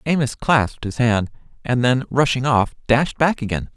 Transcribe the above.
Amos clasped his hand, and then, rushing off, dashed back again.